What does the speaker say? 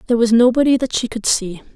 There was nobody that she could see.